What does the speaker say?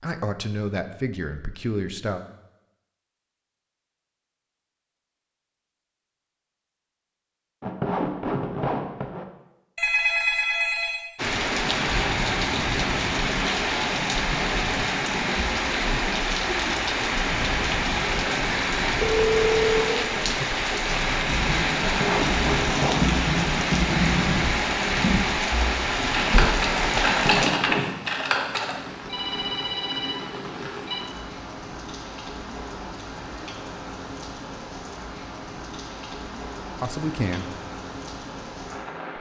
I ought to know that figure and peculiar style. Possibly can.